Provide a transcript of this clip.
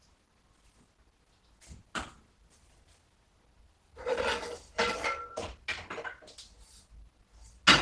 (no speech)